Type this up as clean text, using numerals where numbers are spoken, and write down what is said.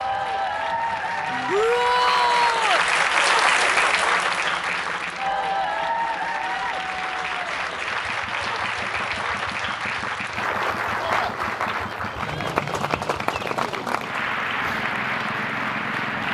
(no speech)